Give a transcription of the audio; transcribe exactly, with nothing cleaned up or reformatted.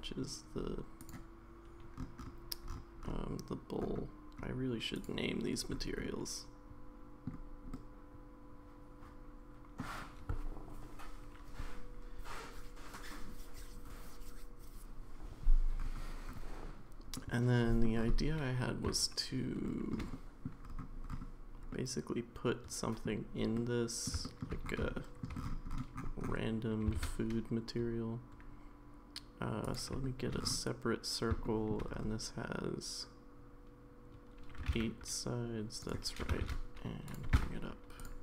which is the um, the bowl. I really should name these materials. And then the idea I had was to basically put something in this, like a random food material. Uh, so let me get a separate circle, and this has eight sides, that's right, and bring it up.